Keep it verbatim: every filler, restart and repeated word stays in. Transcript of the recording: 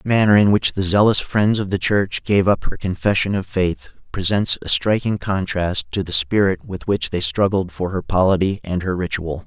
manner in which the zealous friends of the Church gave up her confession of faith presents a striking contrast to the spirit with which they struggled for her polity and her ritual.